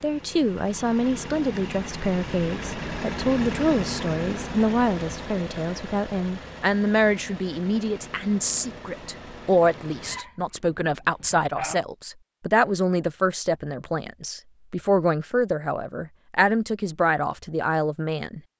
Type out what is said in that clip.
There, too, I saw many splendidly dressed croquets that told the drollest stories and the wildest fairy tales without end. And the marriage should be immediate and secret, or at least not spoken of outside ourselves. But that was only the first step in their plans. Before going further, however, Adam took his bride off to the Isle of Man,